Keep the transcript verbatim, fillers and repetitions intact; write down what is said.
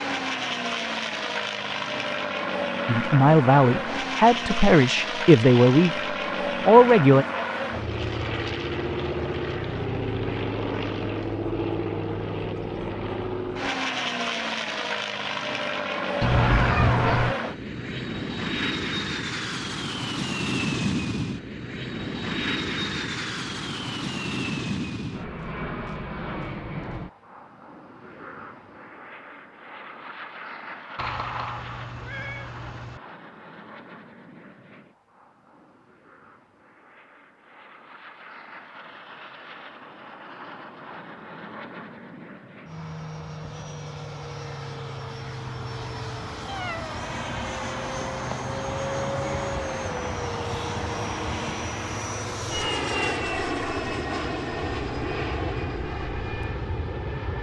Nile Valley had to perish if they were weak or regular.